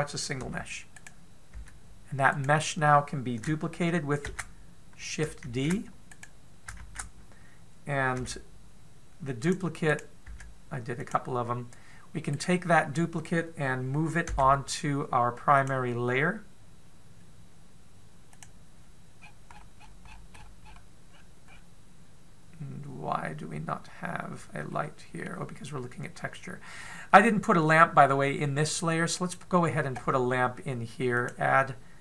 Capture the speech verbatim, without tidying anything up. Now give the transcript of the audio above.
That's a single mesh. And that mesh now can be duplicated with Shift D. And the duplicate, I did a couple of them, we can take that duplicate and move it onto our primary layer. And why do we not have a light here? Oh, because we're looking at texture. I didn't put a lamp, by the way, in this layer, so let's go ahead and put a lamp in here. Add